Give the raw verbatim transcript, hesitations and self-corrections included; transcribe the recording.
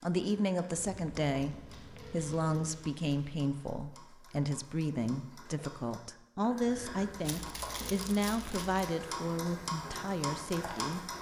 On the evening of the second day, his lungs became painful and his breathing difficult. All this, I think, is now provided for with entire safety.